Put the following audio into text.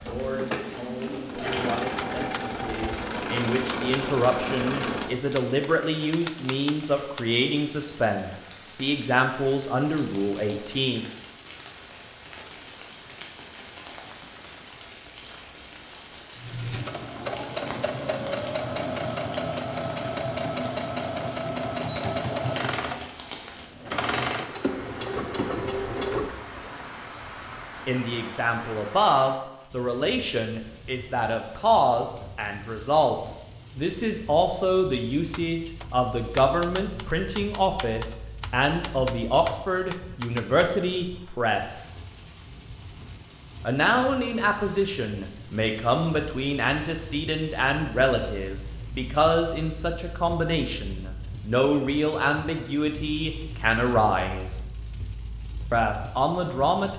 Lord, in which the interruption is a deliberately used means of creating suspense. See examples under Rule 18. In the example above, the relation is that of cause and result. This is also the usage of the Government Printing Office and of the Oxford University Press. A noun in apposition may come between antecedent and relative, because in such a combination, no real ambiguity can arise. On the dramatic